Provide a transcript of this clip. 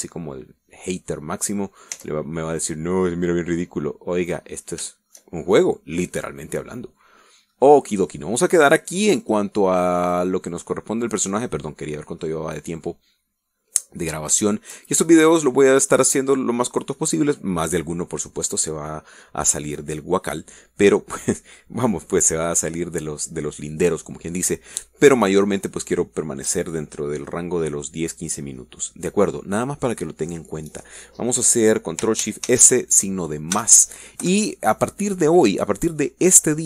así como el hater máximo, me va a decir, no, mira bien ridículo. Oiga, esto es un juego, literalmente hablando. Okidoki, nos vamos a quedar aquí en cuanto a lo que nos corresponde el personaje. Perdón, quería ver cuánto llevaba de tiempo de grabación. Y estos videos los voy a estar haciendo lo más cortos posibles. Más de alguno, por supuesto, se va a salir del guacal. Pero, pues, vamos, pues se va a salir de los linderos, como quien dice. Pero mayormente, pues quiero permanecer dentro del rango de los 10-15 minutos. ¿De acuerdo? Nada más para que lo tengan en cuenta. Vamos a hacer Control Shift S, signo de más. Y a partir de hoy, a partir de este día,